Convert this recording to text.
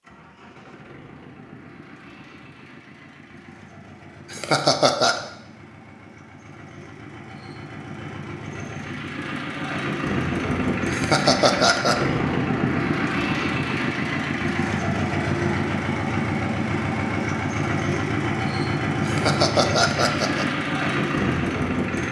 (no speech)